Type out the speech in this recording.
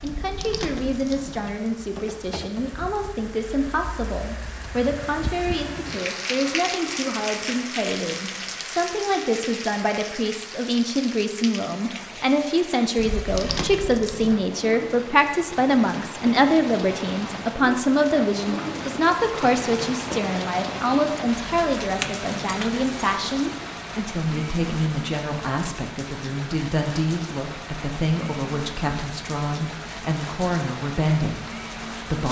In countries where reason is stronger than superstition, we almost think this impossible. Where the contrary is the case, there is nothing too hard to be credited. Something like this was done by the priests of ancient Greece and Rome, and a few centuries ago, tricks of the same nature were practiced by the monks and other libertines upon some of the vigilant. Is not the course which you steer in life almost entirely directed by vanity and fashion? Until he had taken in the general aspect of the room did Dundee look at the thing over which Captain Strawn and the coroner were bending. The